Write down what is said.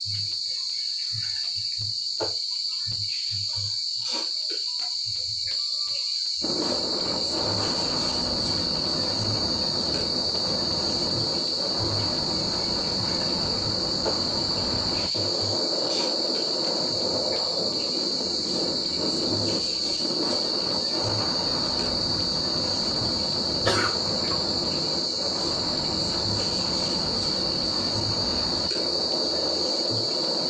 (no speech)